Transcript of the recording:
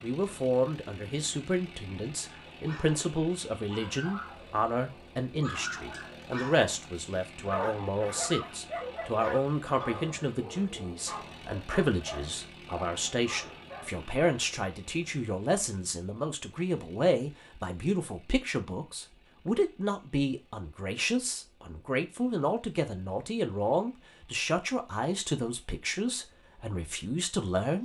we were formed under his superintendence in principles of religion, honor, and industry, and the rest was left to our own moral sense, to our own comprehension of the duties and privileges of our station. If your parents tried to teach you your lessons in the most agreeable way by beautiful picture books, would it not be ungracious, ungrateful, and altogether naughty and wrong to shut your eyes to those pictures and refuse to learn?